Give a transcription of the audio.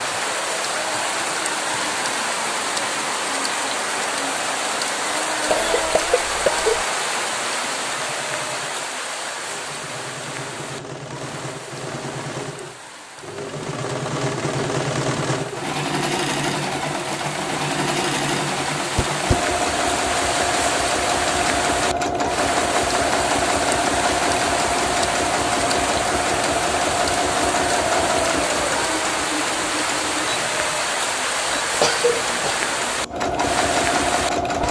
(no speech)